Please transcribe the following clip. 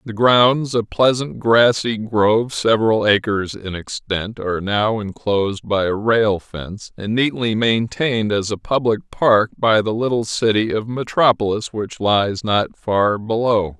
The grounds, a pleasant grassy grove several acres in extent, are now enclosed by a rail fence and neatly maintained as a public park by the little city of Metropolis, which lies not far below.